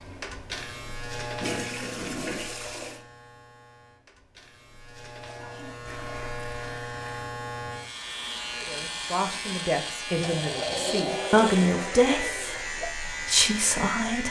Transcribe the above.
Lost in the depths, getting into the sea. Welcome to death, she sighed.